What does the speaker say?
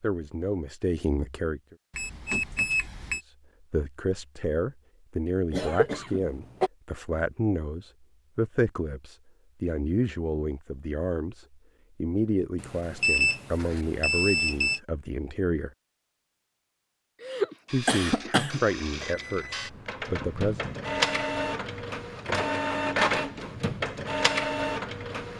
There was no mistaking the character. The crisp hair, the nearly black skin, the flattened nose, the thick lips, the unusual length of the arms, immediately classed him among the aborigines of the interior. He seemed frightened at first, but the president...